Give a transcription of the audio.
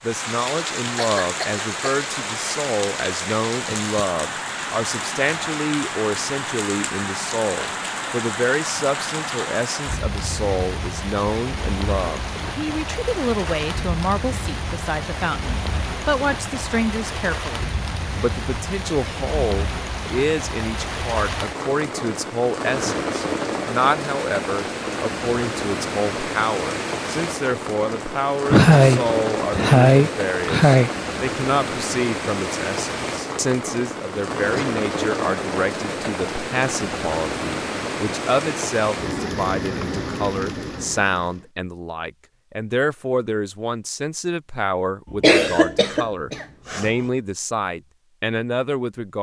Thus knowledge and love, as referred to the soul as known and loved, are substantially or essentially in the soul, for the very substance or essence of the soul is known and loved. He retreated a little way to a marble seat beside the fountain, but watched the strangers carefully. But the potential whole is in each part according to its whole essence, not, however, according to its whole power. Since, therefore, the powers of the soul are various, they cannot proceed from its essence. Senses of their very nature are directed to the passive quality, which of itself is divided into color, sound, and the like. And therefore there is one sensitive power with regard to color, namely the sight, and another with regard